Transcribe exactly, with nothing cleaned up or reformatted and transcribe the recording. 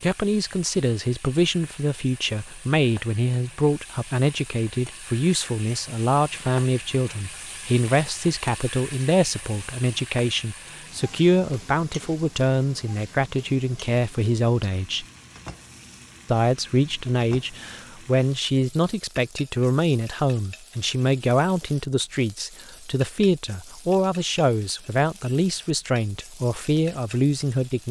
Japanese considers his provision for the future made when he has brought up and educated for usefulness a large family of children. He invests his capital in their support and education, secure of bountiful returns in their gratitude and care for his old age. Besides, reached an age when she is not expected to remain at home, and she may go out into the streets, to the theatre or other shows without the least restraint or fear of losing her dignity.